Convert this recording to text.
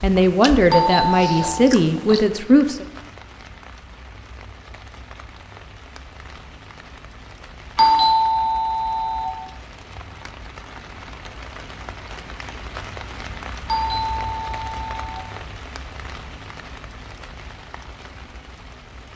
and they wondered at that mighty city with its roofs of